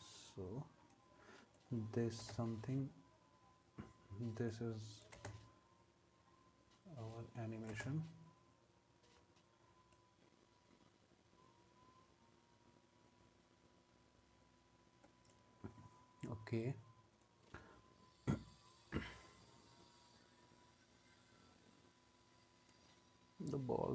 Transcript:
So this something, this is our animation. Okay. The ball